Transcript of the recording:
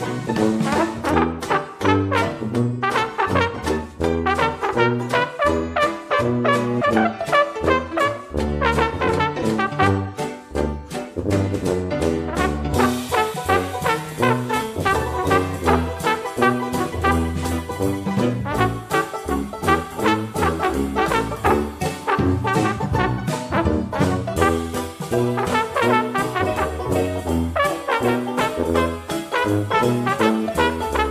(no speech)